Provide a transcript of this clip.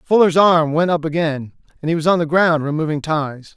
Fuller's arm went up again, and he was on the ground removing ties.